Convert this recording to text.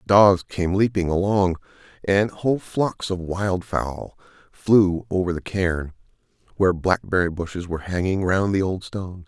Dogs came leaping along, and whole flocks of wildfowl flew over the cairn, where blackberry bushes were hanging round the old stones.